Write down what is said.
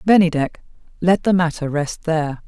Benidek let the matter rest there.